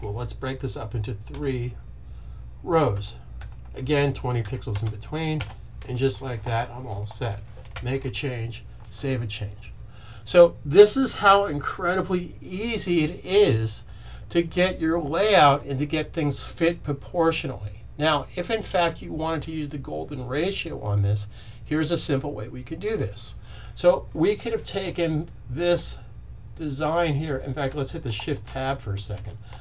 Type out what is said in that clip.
Well, let's break this up into 3 rows. Again, 20 pixels in between, and just like that, I'm all set. Make a change, save a change. So this is how incredibly easy it is to get your layout and to get things fit proportionally. Now, if in fact you wanted to use the golden ratio on this, here's a simple way we can do this. So we could have taken this design here. In fact, let's hit the Shift Tab for a second.